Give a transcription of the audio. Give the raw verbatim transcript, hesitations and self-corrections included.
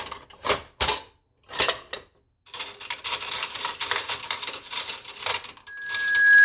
(no speech)